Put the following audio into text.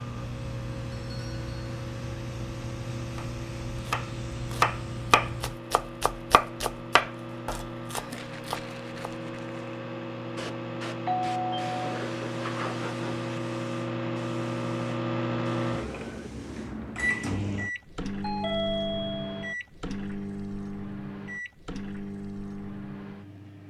(no speech)